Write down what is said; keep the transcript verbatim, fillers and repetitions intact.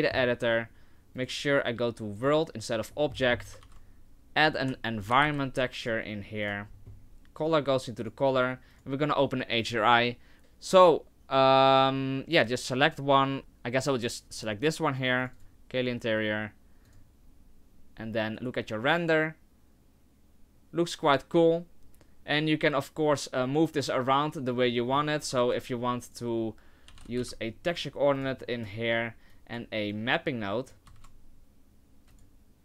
data editor, make sure I go to world instead of object, add an environment texture in here, color goes into the color, and we're gonna open an H D R I. So um, yeah, just select one. I guess I will just select this one here, Kaylee Interior, and then look at your render. Looks quite cool, and you can of course uh, move this around the way you want it. So if you want to use a texture coordinate in here and a mapping node,